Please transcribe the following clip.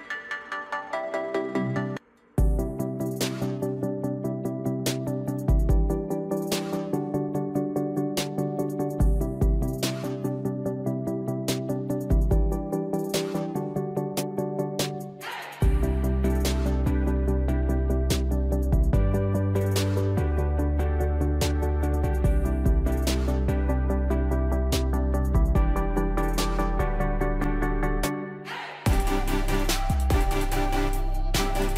(no speech)